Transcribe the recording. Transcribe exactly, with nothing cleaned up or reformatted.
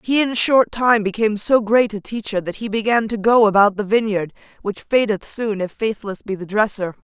He in short time became so great a teacher that he began to go about the vineyard, which fadeth soon if faithless be the dresser.